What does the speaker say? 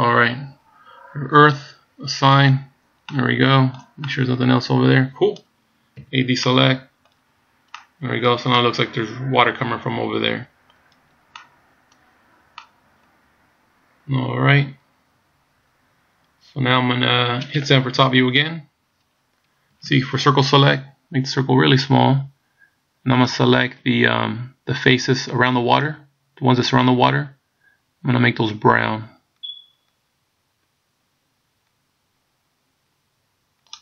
Alright, Earth, assign, there we go. Make sure there's nothing else over there. Cool. AD select. There we go. So now it looks like there's water coming from over there. Alright. So now I'm going to hit set for top view again. See, for circle select, make the circle really small. And I'm going to select the faces around the water, the ones that surround the water. I'm going to make those brown.